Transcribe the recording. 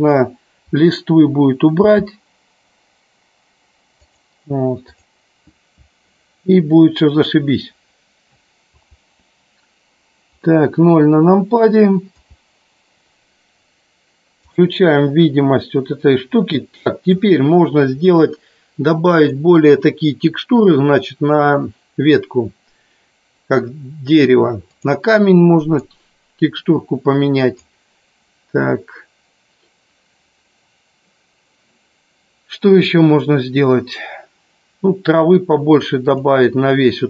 листвы будет убрать. Вот. И будет все зашибись. Так, 0 на нампаде. Включаем видимость вот этой штуки. Так, теперь можно сделать, добавить более такие текстуры, значит, на ветку, как дерево. На камень можно текстурку поменять. Так. Что еще можно сделать? Ну, травы побольше добавить на весь